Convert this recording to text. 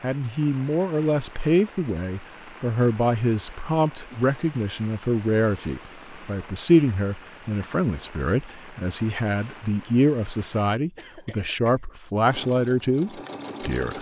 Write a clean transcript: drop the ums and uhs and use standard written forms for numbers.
hadn't he more or less paved the way for her by his prompt recognition of her rarity, by preceding her in a friendly spirit, as he had the ear of society with a sharp flashlight or two? Dearest,